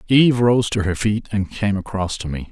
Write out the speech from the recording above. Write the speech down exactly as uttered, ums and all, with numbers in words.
Eve rose to her feet and came across to me.